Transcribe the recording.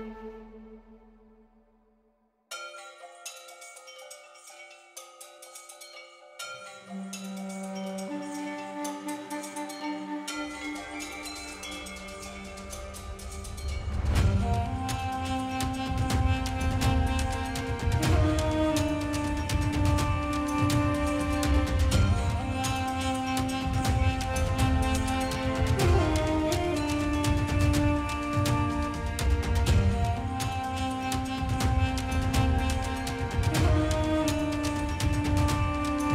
(no speech)